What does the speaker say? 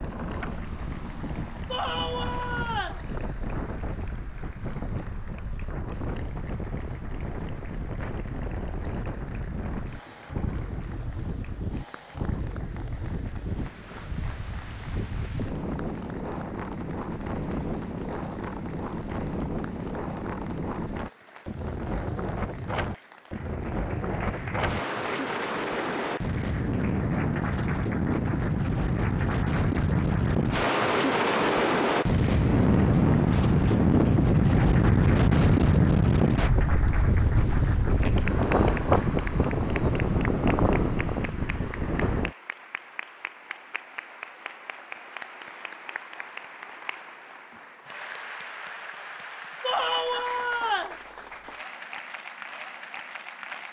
Forward!